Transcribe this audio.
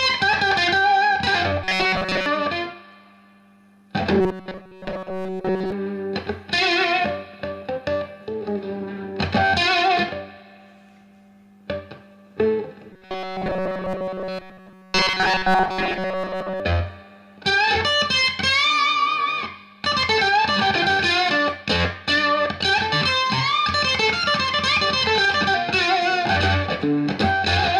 (no speech)